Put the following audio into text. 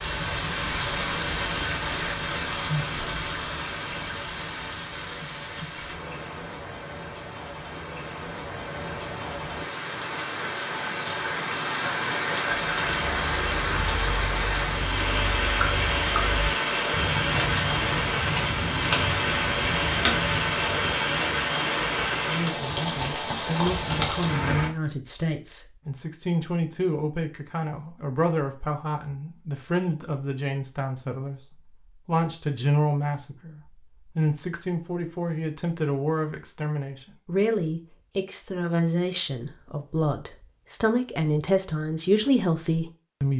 Common in the United States. In 1622, Ope Kakano, a brother of Powhatan, the friend of the Jamestown settlers, launched a general massacre, and in 1644 he attempted a war of extermination. Really, extravasation of blood. Stomach and intestines usually healthy.